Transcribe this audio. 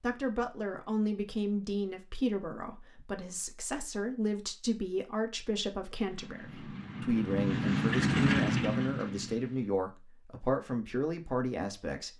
Dr. Butler only became Dean of Peterborough, but his successor lived to be Archbishop of Canterbury. Tweed rang, and for his tenure as governor of the state of New York, apart from purely party aspects,